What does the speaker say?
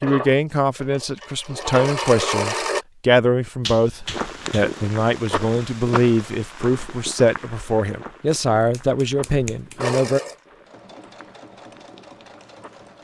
To regain confidence at Crispin's tone and question, gathering from both that the knight was willing to believe if proof were set before him. Yes, sire, that was your opinion. I know